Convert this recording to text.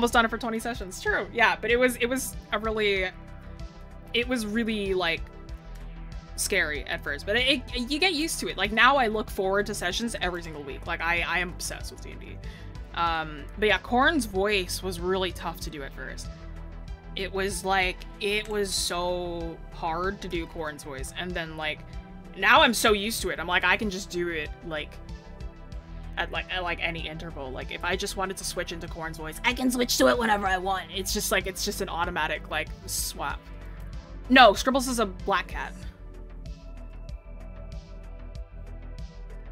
almost done it for 20 sessions. True. Yeah, but it was really like scary at first, but you get used to it. Like now I look forward to sessions every single week. Like I am obsessed with D&D. But yeah, Corn's voice was really tough to do at first. It was so hard to do Corn's voice, and then like now I'm so used to it. I'm like, I can just do it like at any interval. Like if I just wanted to switch into Corn's voice, I can switch to it whenever I want. It's just like, it's just an automatic like swap. No, Scribbles is a black cat.